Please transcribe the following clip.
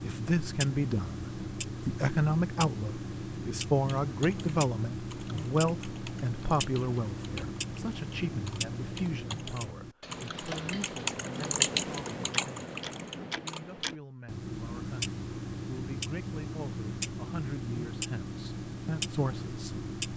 If this can be done, the economic outlook is for a great development of wealth and popular welfare. Such achievement and diffusion of power would fill new holes in many of the problems of the day. The industrial map of our country will be greatly altered 100 years hence. Sources: